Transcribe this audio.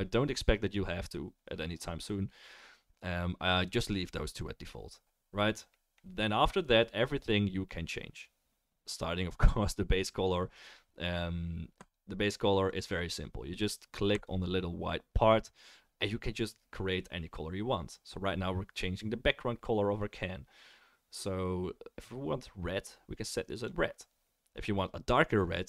I don't expect that you have to at any time soon. I just leave those 2 at default, right? Then after that, everything you can change. Starting, of course, the base color. The base color is very simple. You just click on the little white part and you can just create any color you want. So right now we're changing the background color of our can. So if we want red, we can set this at red. If you want a darker red,